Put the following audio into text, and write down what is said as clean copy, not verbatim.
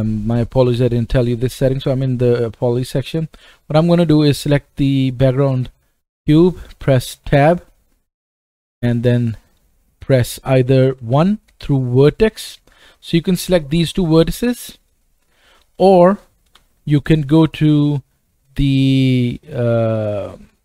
My apologies, I didn't tell you this setting, so I'm in the poly section. What I'm going to do is select the background cube, press tab, and then press either 1 through vertex. So you can select these two vertices, or you can go to the